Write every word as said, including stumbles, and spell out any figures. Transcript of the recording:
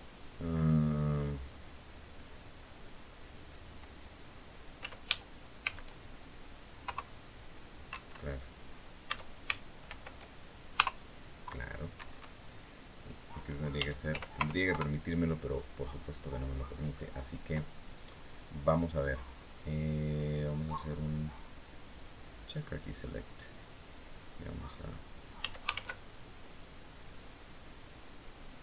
Um, claro. Claro. Porque tendría que ser, tendría que permitírmelo, pero por supuesto que no me lo permite. Así que vamos a ver. Eh, vamos a hacer un checker key select. Y vamos a